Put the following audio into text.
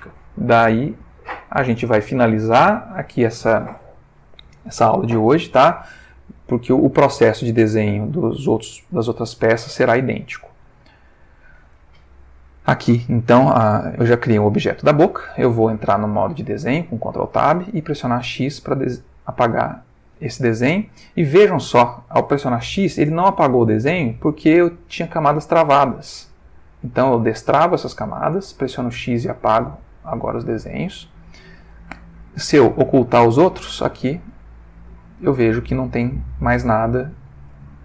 Daí a gente vai finalizar aqui essa aula de hoje, tá? Porque o processo de desenho das outras peças será idêntico. Aqui, então, eu já criei um objeto da boca. Eu vou entrar no modo de desenho com Ctrl Tab e pressionar X para apagar esse desenho. E vejam só, ao pressionar X, ele não apagou o desenho porque eu tinha camadas travadas. Então eu destravo essas camadas, pressiono X e apago agora os desenhos. Se eu ocultar os outros, aqui eu vejo que não tem mais nada